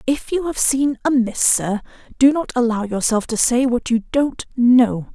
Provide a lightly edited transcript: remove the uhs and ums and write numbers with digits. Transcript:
If you have seen amiss, sir, do not allow yourself to say what you don't know.